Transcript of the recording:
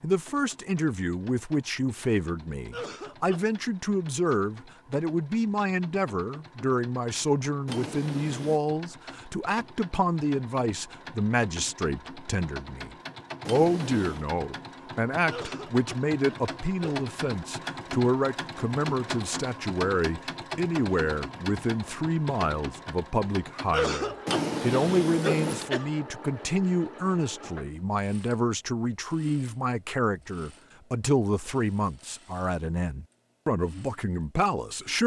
In the first interview with which you favored me, I ventured to observe that it would be my endeavor, during my sojourn within these walls, to act upon the advice the magistrate tendered me. Oh dear no, an act which made it a penal offense to erect commemorative statuary anywhere within 3 miles of a public highway. It only remains for me to continue earnestly my endeavors to retrieve my character until the 3 months are at an end. In front of Buckingham Palace, sure.